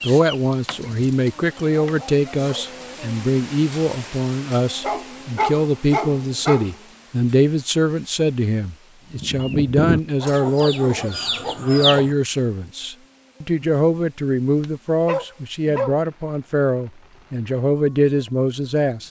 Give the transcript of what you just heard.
go at once, or he may quickly overtake us and bring evil upon us and kill the people of the city." Then David's servant said to him, "It shall be done as our Lord wishes. We are your servants." To Jehovah to remove the frogs which he had brought upon Pharaoh, and Jehovah did as Moses asked.